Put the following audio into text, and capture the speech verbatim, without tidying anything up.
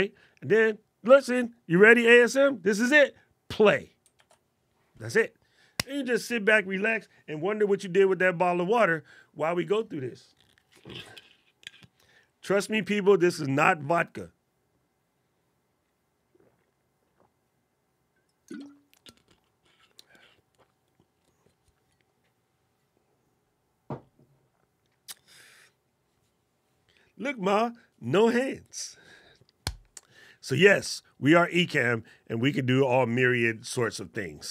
And then, listen, you ready, A S M? This is it. Play. That's it. And you just sit back, relax, and wonder what you did with that bottle of water while we go through this. Trust me, people, this is not vodka. Look, Ma, no hands. So yes, we are Ecamm, and we can do all myriad sorts of things.